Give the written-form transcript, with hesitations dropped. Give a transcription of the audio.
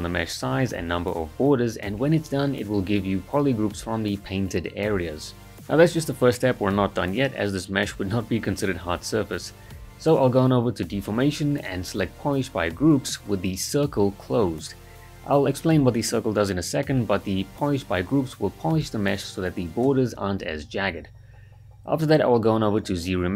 the mesh size and number of borders, and when it's done it will give you polygroups from the painted areas. Now that's just the first step. We're not done yet, as this mesh would not be considered hard surface. So I'll go on over to deformation and select polish by groups with the circle closed. I'll explain what the circle does in a second, but the polish by groups will polish the mesh so that the borders aren't as jagged. After that I will go on over to Z-Remake